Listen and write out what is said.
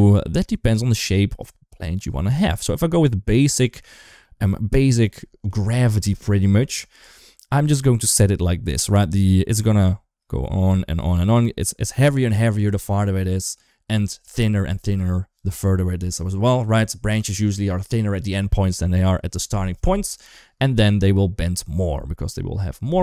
that depends on the shape of the plant you want to have. So if I go with basic gravity pretty much, I'm just going to set it like this, right? It's gonna go on and on and on. It's heavier and heavier the farther it is, and thinner the further it is as well, right? Branches usually are thinner at the end points than they are at the starting points, and then they will bend more because they will have more